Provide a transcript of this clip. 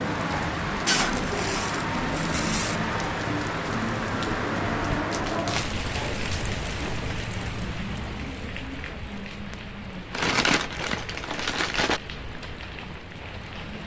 (no speech)